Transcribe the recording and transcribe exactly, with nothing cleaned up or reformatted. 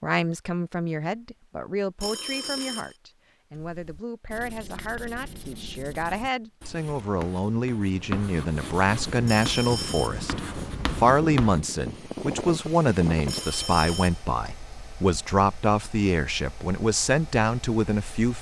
Rhymes come from your head, but real poetry from your heart. And whether the blue parrot has a heart or not, he's sure got a head. Sing over a lonely region near the Nebraska National Forest. Farley Munson, which was one of the names the spy went by, was dropped off the airship when it was sent down to within a few